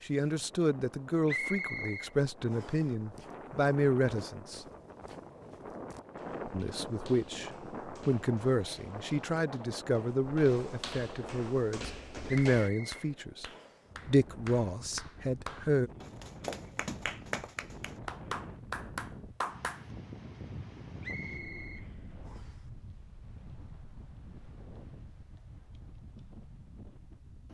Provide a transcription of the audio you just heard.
She understood that the girl frequently expressed an opinion by mere reticence. With which, when conversing, she tried to discover the real effect of her words in Marian's features. Dick Ross had heard.